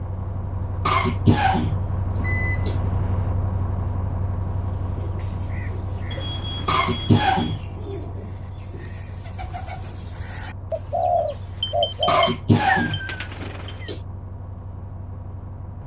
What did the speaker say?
(no speech)